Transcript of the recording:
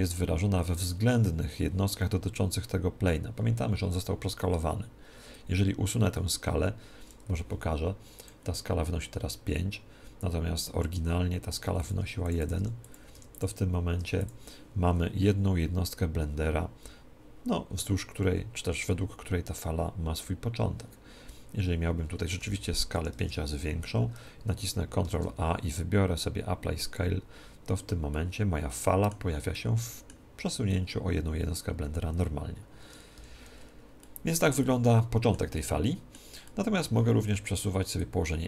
jest wyrażona we względnych jednostkach dotyczących tego plane'a. Pamiętamy, że on został proskalowany. Jeżeli usunę tę skalę, może pokażę, ta skala wynosi teraz 5, natomiast oryginalnie ta skala wynosiła 1, to w tym momencie mamy jedną jednostkę blendera, wzdłuż której, czy też według której ta fala ma swój początek. Jeżeli miałbym tutaj rzeczywiście skalę 5 razy większą, nacisnę Ctrl A i wybiorę sobie Apply Scale, to w tym momencie moja fala pojawia się w przesunięciu o jedną jednostkę blendera normalnie. Więc tak wygląda początek tej fali. Natomiast mogę również przesuwać sobie położenie